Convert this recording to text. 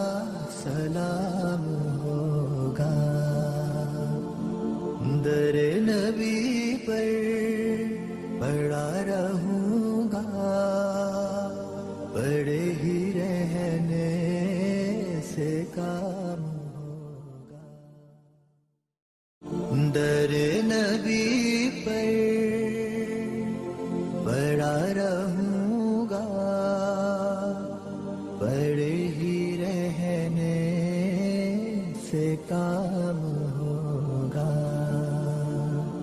सलाम होगा, दर नबी पर पड़ा रहूंगा, पड़े ही रहने से काम होगा, दर नबी पर पड़ा रहूंगा, पड़े ही रहने से काम